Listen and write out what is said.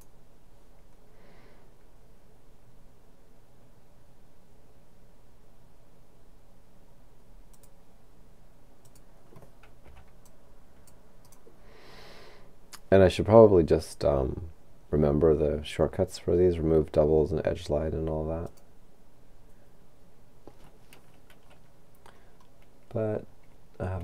And I should probably just remember the shortcuts for these, remove doubles and edge slide and all that. But I have